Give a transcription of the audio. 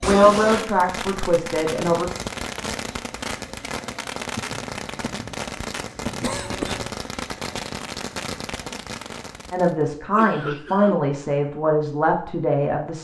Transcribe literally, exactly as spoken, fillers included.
Railroad tracks were twisted and over... And of this kind, we finally saved what is left today of the